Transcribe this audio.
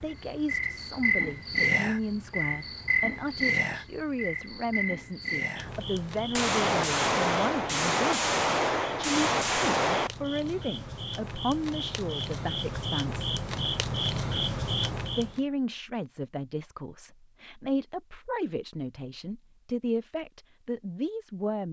They gazed somberly at Union Square and uttered curious reminiscences of the venerable days when one of them had actually worked for a living upon the shores of that expanse. For hearing shreds of their discourse, made a private notation to the effect that these were